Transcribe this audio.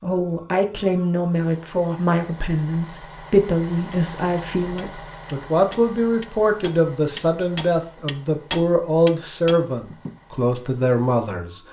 Oh, I claim no merit for my repentance, bitterly as I feel it. But what will be reported of the sudden death of the poor old servant, close to their mothers,